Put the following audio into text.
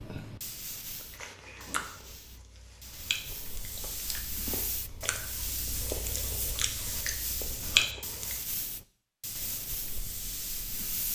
(no speech)